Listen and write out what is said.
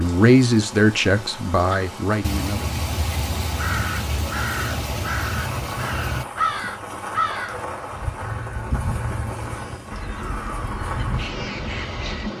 raises their checks by writing another.